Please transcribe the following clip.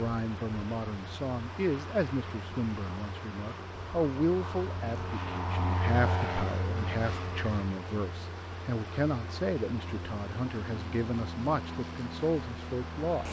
Rhyme from a modern song is, as Mr. Swinburne once remarked, a willful application of half the power and half the charm of verse, and we cannot say that Mr. Todhunter has given us much that consoles us for its loss.